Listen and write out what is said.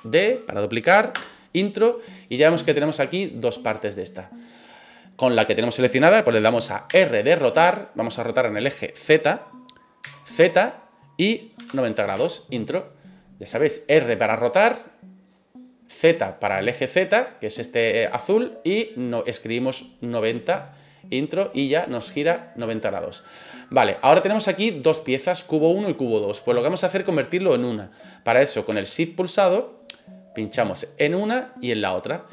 D para duplicar, intro, y ya vemos que tenemos aquí dos partes de esta. Con la que tenemos seleccionada, pues le damos a R de rotar, vamos a rotar en el eje Z, Z y 90 grados, intro. Ya sabéis, R para rotar, Z para el eje Z, que es este azul, y escribimos 90, intro, y ya nos gira 90 grados. Vale, ahora tenemos aquí dos piezas, cubo 1 y cubo 2. Pues lo que vamos a hacer es convertirlo en una. Para eso, con el Shift pulsado, pinchamos en una y en la otra.